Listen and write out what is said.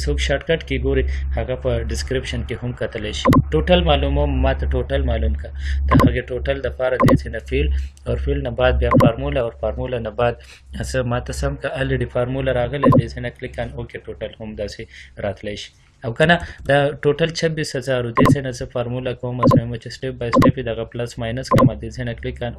څوک شارټکټ کې ګوري هغه په ډسکرپشن کې هم کتلی شي ټوټل معلومه ما ته ټوټل معلوم کا د هغه ټوټل د فار د څه نه فیل او فیل نه بعد بیا فارمولا او فارمولا نه بعد اسه ما ته سم کا الریډي فارمولا راغله د څه نه کلیک ان اوکې ټوټل هم داسې راتلی شي او کنه دا ټوټل 26000 د څه نه فارمولا کوم مثلا چې سټپ بای سټپ دغه پلس ماینس کوم د څه نه کلیک ان